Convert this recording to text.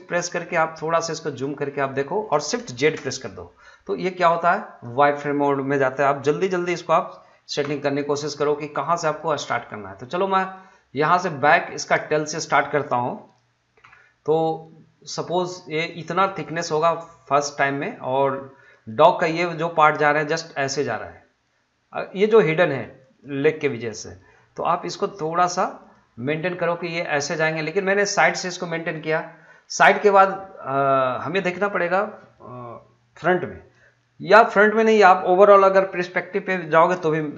Press करके आप थोड़ा सा इसको जूम करके आप देखो और शिफ्ट जेड प्रेस कर दो तो ये क्या होता है, वाइड फ्रेम मोड में जाता है। आप जल्दी जल्दी इसको आप सेटिंग करने की कोशिश करो कि कहाँ से आपको स्टार्ट करना है। तो चलो मैं यहाँ से बैक इसका टेल से स्टार्ट करता हूँ। तो सपोज ये इतना थिकनेस होगा फर्स्ट टाइम में और डॉग का ये जो पार्ट जा रहा है जस्ट ऐसे जा रहा है, ये जो हिडन है लेग के वजह से। तो आप इसको थोड़ा सा मेंटेन करो कि ये ऐसे जाएंगे, लेकिन मैंने साइड से इसको मेंटेन किया। साइड के बाद हमें देखना पड़ेगा फ्रंट में, या फ्रंट में नहीं, आप ओवरऑल अगर पर्सपेक्टिव पे जाओगे तो भी